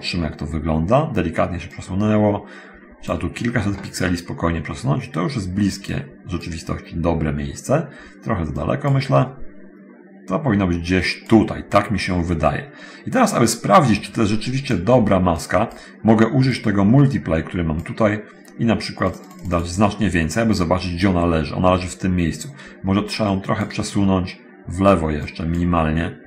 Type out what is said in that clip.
Zobaczymy, jak to wygląda. Delikatnie się przesunęło. Trzeba tu kilkaset pikseli spokojnie przesunąć. To już jest bliskie rzeczywistości, dobre miejsce. Trochę za daleko, myślę. To powinno być gdzieś tutaj, tak mi się wydaje. I teraz, aby sprawdzić, czy to jest rzeczywiście dobra maska, mogę użyć tego multiply, który mam tutaj i na przykład dać znacznie więcej, aby zobaczyć, gdzie ona leży. Ona leży w tym miejscu. Może trzeba ją trochę przesunąć w lewo jeszcze, minimalnie.